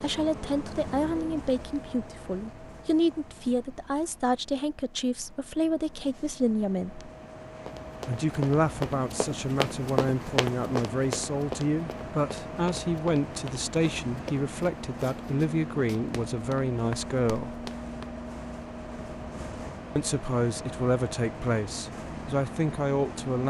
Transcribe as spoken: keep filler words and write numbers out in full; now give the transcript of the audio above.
I shall attend to the ironing and baking beautifully. You needn't fear that I starch the handkerchiefs or flavour the cake with lineament. And you can laugh about such a matter when I am pouring out my very soul to you. But as he went to the station, he reflected that Olivia Green was a very nice girl. I don't suppose it will ever take place, but I think I ought to allow